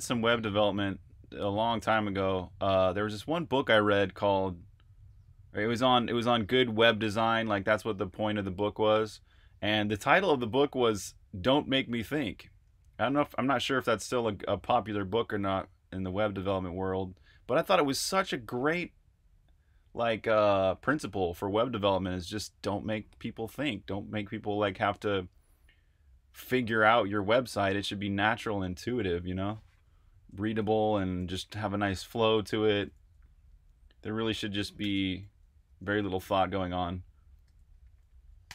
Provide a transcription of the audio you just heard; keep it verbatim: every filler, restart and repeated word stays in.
some web development a long time ago. Uh, there was this one book I read called, it was on, it was on good web design. Like that's what the point of the book was. And the title of the book was Don't Make Me Think. I don't know if, I'm not sure if that's still a, a popular book or not in the web development world, but I thought it was such a great like uh, principle for web development is just don't make people think. Don't make people like have to figure out your website. It should be natural, intuitive, you know, readable, and just have a nice flow to it. There really should just be very little thought going on.